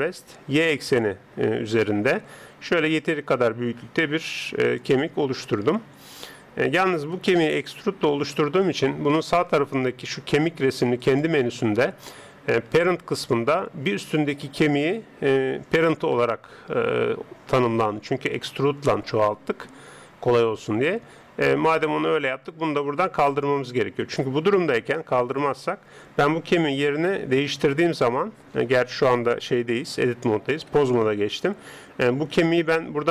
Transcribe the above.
Y ekseni üzerinde şöyle yeteri kadar büyüklükte bir kemik oluşturdum. Yalnız bu kemiği extrude oluşturduğum için bunun sağ tarafındaki şu kemik resimli kendi menüsünde parent kısmında bir üstündeki kemiği parent olarak tanımlandı. Çünkü extrude ile çoğalttık kolay olsun diye. Madem onu öyle yaptık, bunu da buradan kaldırmamız gerekiyor. Çünkü bu durumdayken kaldırmazsak ben bu kemiğin yerini değiştirdiğim zaman, gerçi şu anda şeydeyiz, edit moddayız, poz moda geçtim. Bu kemiği ben buradan